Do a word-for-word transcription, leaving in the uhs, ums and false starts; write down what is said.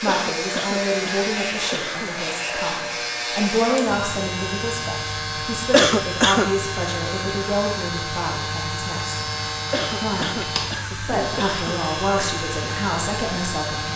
Mako was already holding up the shape of the host's coffin and blowing off some invisible spark. He slithered with obvious pleasure over the well-groomed body of his nest. Fine. But after all, while she was in the house, I get myself in